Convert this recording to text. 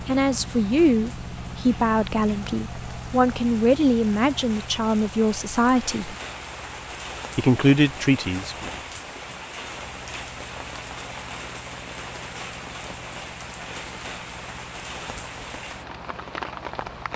And as for you," he bowed gallantly, "one can readily imagine the charm of your society." He concluded treaties.